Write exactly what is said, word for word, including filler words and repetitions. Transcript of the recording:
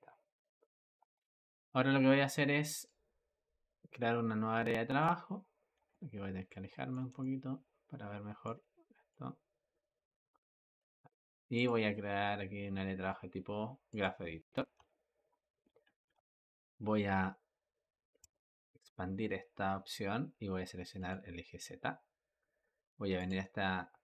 Ahora lo que voy a hacer es crear una nueva área de trabajo. Aquí voy a tener que alejarme un poquito para ver mejor esto. Y voy a crear aquí un área de trabajo tipo Graph Editor. Voy a expandir esta opción y voy a seleccionar el eje Z. Voy a venir a esta